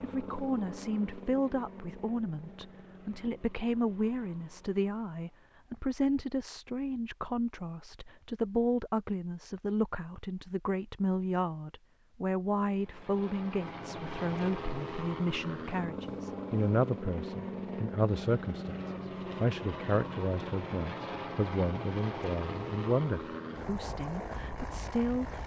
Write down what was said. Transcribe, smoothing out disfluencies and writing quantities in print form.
Every corner seemed filled up with ornament, until it became a weariness to the eye, and presented a strange contrast to the bald ugliness of the look out into the great mill yard, where wide folding gates were thrown open for the admission of carriages. In another person, in other circumstances, I should have characterized her at once as one of inquiry and wonder. Boasting, but still